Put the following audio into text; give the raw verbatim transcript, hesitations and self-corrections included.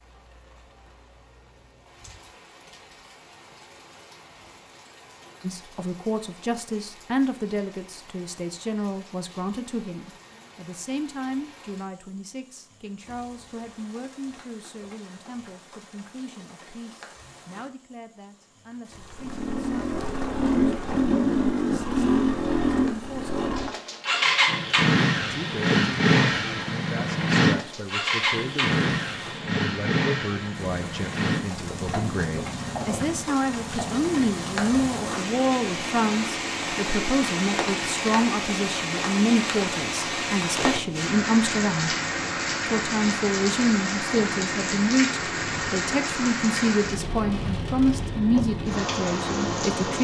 of the Courts of Justice and of the delegates to the States General was granted to him. At the same time, July twenty-sixth, King Charles, who had been working through Sir William Temple for the conclusion of peace, now declared that, unless a treaty was signed, steps by which they carried the wood and would let their burden glide gently into the open grave. As this, however, could only mean renewal of the war with France, the proposal met with strong opposition in many quarters, and especially in Amsterdam. For time for resuming hostilities had been reached, they tactfully conceded this point and promised immediate evacuation if the treaty